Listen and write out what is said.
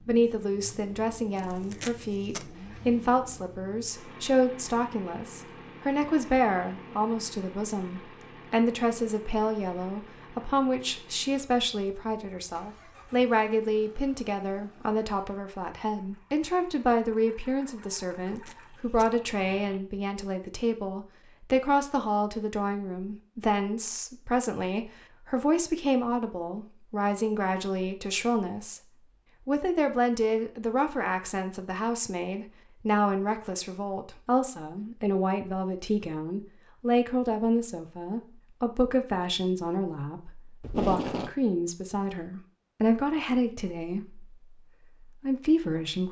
Beneath a loose thin dressing gown, her feet, in felt slippers, showed stockingless; her neck was bare almost to the bosom, and the tresses of pale yellow, upon which she especially prided herself, lay raggedly pinned together on the top of her flat head. Interrupted by the reappearance of the servant, who brought a tray and began to lay the table, they crossed the hall to the drawing room; thence, presently, her voice became audible, rising gradually to shrillness. With it there blended the rougher accents of the housemaid, now in reckless revolt. Elsa, in a white velvet tea gown, lay curled up on the sofa, a book of fashions on her lap, a box of creams beside her. "And I've got a headache today." "I'm feverish and